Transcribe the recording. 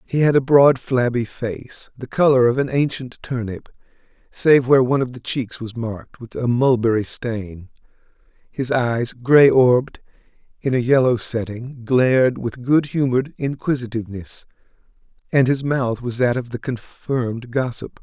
He had a broad, flabby face, the color of an ancient turnip, save where one of the cheeks was marked with a mulberry stain. His eyes, gray-orbed, in a yellow setting, glared with good-humored inquisitiveness, and his mouth was that of the confirmed gossip.